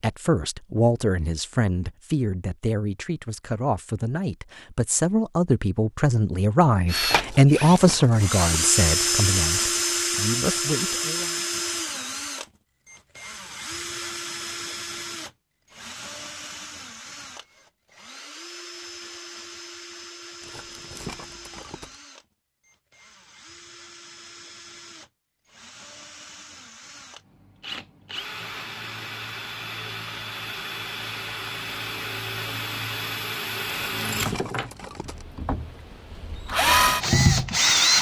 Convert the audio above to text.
At first, Walter and his friend feared that their retreat was cut off for the night, but several other people presently arrived, and the officer on guard said, coming out, "You must wait around."